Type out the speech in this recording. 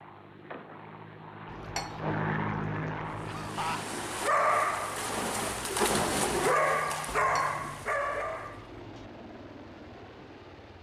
(no speech)